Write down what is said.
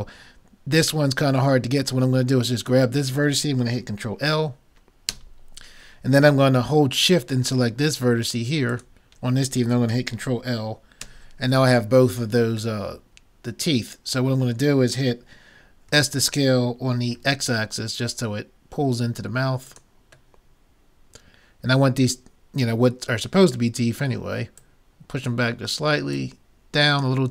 this one's kind of hard to get, so what I'm going to do is just grab this vertex. I'm going to hit Control L, and then I'm going to hold Shift and select this vertex here on this teeth, and I'm going to hit Control L, and now I have both of those the teeth. So what I'm going to do is hit S to scale on the X-axis just so it pulls into the mouth, and I want these, you know, what are supposed to be teeth anyway. Push them back just slightly, down a little